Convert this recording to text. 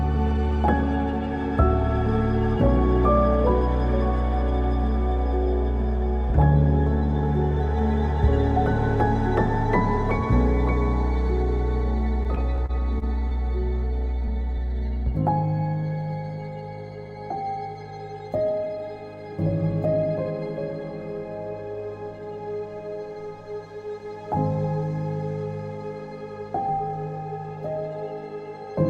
(no speech)